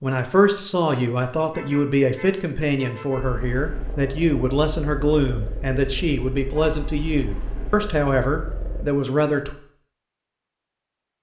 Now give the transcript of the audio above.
When I first saw you, I thought that you would be a fit companion for her here, that you would lessen her gloom, and that she would be pleasant to you. First, however, there was rather